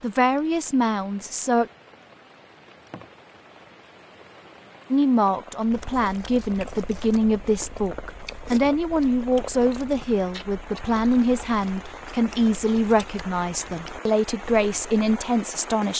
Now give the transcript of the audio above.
The various mounds certainly marked on the plan given at the beginning of this book, and anyone who walks over the hill with the plan in his hand can easily recognize them. Related Grace in intense astonishment.